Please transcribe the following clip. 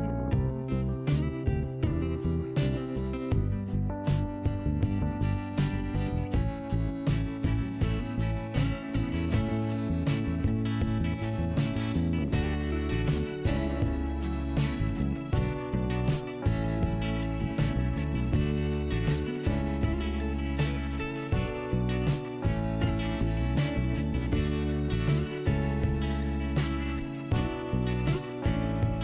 (no speech)